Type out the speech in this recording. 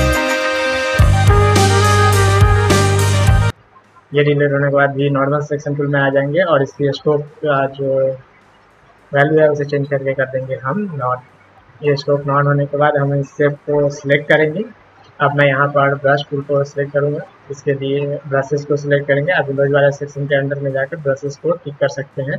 ये डिलीट होने के बाद भी नॉर्मल सिलेक्शन टूल में आ जाएंगे और इसकी स्कोप का जो वैल्यू है उसे चेंज करके कर देंगे हम नॉन। ये स्कोप नॉन होने के बाद हम इस शेप को सिलेक्ट करेंगे। अब मैं यहाँ पर ब्रश टूल को सिलेक्ट करूँगा। इसके लिए ब्रशेस को सिलेक्ट करेंगे। आप विंडोज वाला सेक्शन के अंदर में जाकर ब्रशेस को टिक कर सकते हैं।